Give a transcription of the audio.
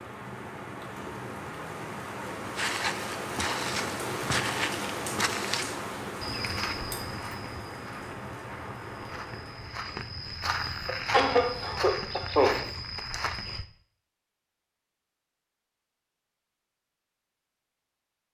(no speech)